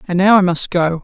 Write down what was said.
And now I must go.